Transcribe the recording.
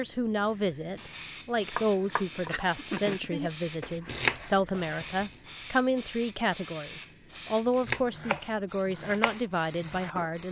who now visit, like those who for the past century have visited South America, come in 3 categories, although of course these categories are not divided by hard